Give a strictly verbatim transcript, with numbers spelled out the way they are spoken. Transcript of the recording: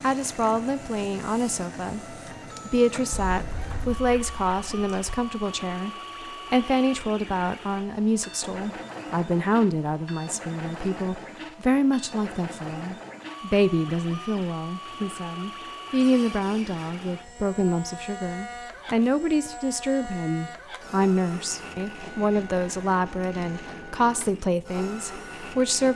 Ada sprawled limply on a sofa. Beatrice sat, with legs crossed in the most comfortable chair, and Fanny twirled about on a music stool. I've been hounded out of my sphere by people very much like that fellow. Baby doesn't feel well, he said, feeding the brown dog with broken lumps of sugar. And nobody's to disturb him. I'm nurse. One of those elaborate and costly playthings which serve